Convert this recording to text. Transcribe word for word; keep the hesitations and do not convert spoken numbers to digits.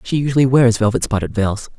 She usually wears velvet spotted veils.